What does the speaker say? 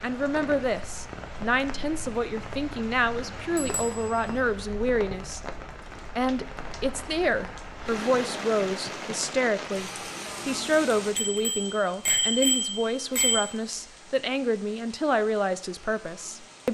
And remember this, 9/10 of what you're thinking now is purely overwrought nerves and weariness. And it's there. Her voice rose, hysterically. He strode over to the weeping girl, and in his voice was a roughness that angered me until I realized his purpose.